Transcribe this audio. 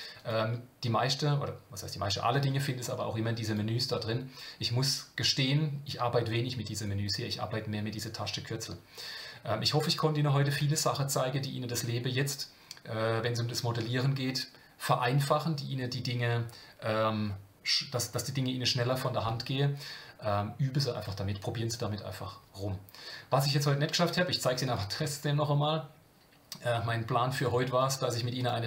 Die meiste, oder was heißt die meiste, alle Dinge findet es aber auch immer in diese Menüs da drin. Ich muss gestehen, ich arbeite wenig mit diesen Menüs hier, ich arbeite mehr mit diesen Tastenkürzeln. Ich hoffe, ich konnte Ihnen heute viele Sachen zeigen, die Ihnen das Leben jetzt, wenn es um das Modellieren geht, vereinfachen, die Ihnen die Dinge, dass die Dinge Ihnen schneller von der Hand gehen. Üben Sie einfach damit, probieren Sie damit einfach rum. Was ich jetzt heute nicht geschafft habe, ich zeige es Ihnen aber trotzdem noch einmal. Mein Plan für heute war es, dass ich mit Ihnen eine